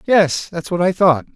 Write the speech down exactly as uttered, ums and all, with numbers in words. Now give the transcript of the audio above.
Yes, that's what I thought.